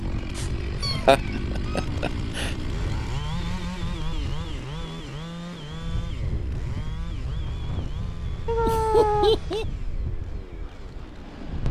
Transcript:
(no speech)